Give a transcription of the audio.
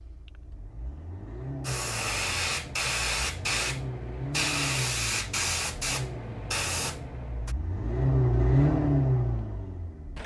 (no speech)